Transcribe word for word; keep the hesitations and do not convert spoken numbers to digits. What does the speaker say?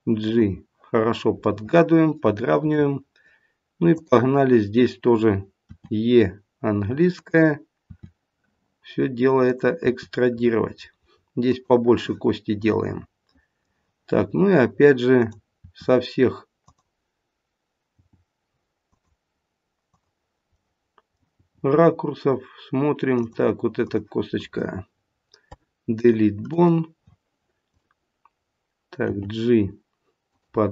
G. Хорошо подгадываем, подравниваем. Ну и погнали. Здесь тоже E английская. Все дело это экстрадировать. Здесь побольше кости делаем. Так, ну и опять же со всех ракурсов смотрим. Так, вот эта косточка Delete Bone. Так, G